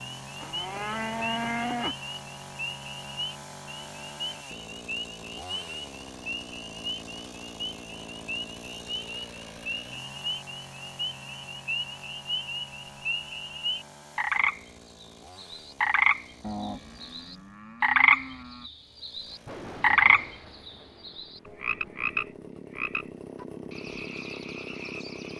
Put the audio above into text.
(no speech)